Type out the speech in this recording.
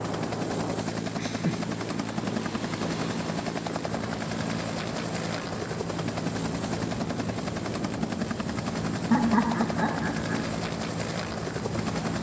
(no speech)